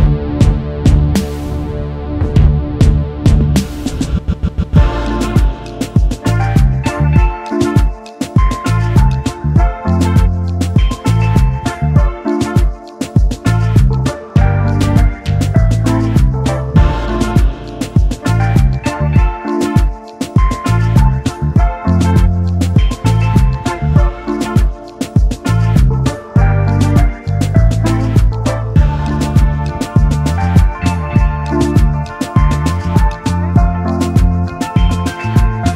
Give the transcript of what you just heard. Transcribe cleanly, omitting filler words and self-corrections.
(no speech)